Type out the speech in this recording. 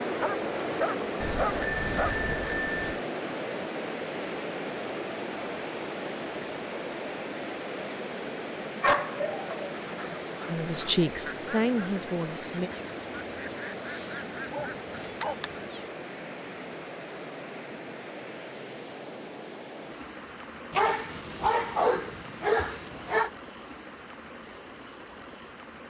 One of his cheeks sang his voice.